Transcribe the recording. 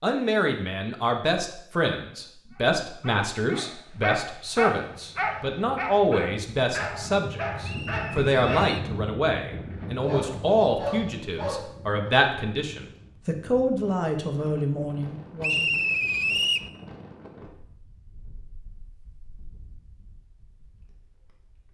Unmarried men are best friends, best masters, best servants, but not always best subjects, for they are light to run away, and almost all fugitives are of that condition. The cold light of early morning was...